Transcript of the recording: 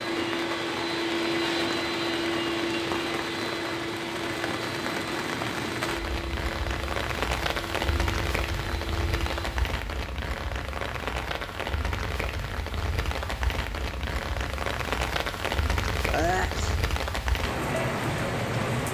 (no speech)